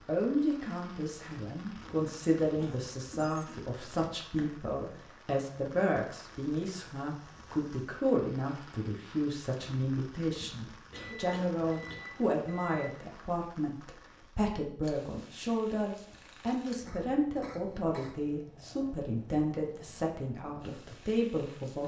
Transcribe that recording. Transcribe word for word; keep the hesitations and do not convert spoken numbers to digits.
Only Countess Helen, considering the society of such people as the Bergs beneath her, could be cruel enough to refuse such an invitation. The general, who admired the apartment, patted Berg on the shoulder, and with parental authority superintended the setting out of the table for both